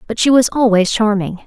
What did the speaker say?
but she was always charming.